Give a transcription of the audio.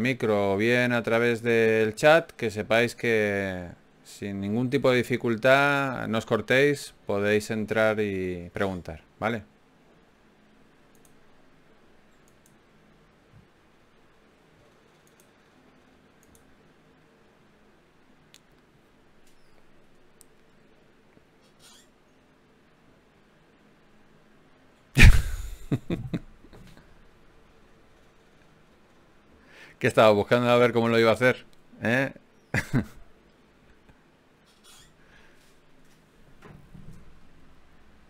micro bien a través del chat, que sepáis que sin ningún tipo de dificultad, no os cortéis, podéis entrar y preguntar, ¿vale? Que estaba buscando a ver cómo lo iba a hacer, ¿eh?